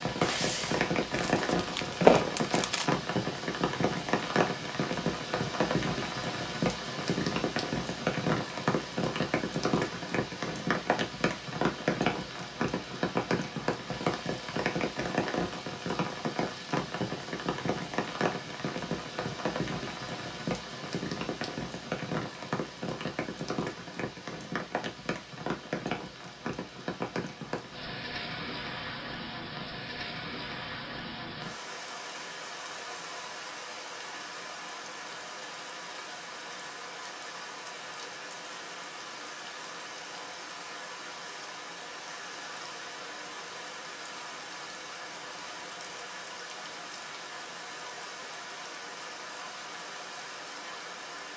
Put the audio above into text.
(no speech)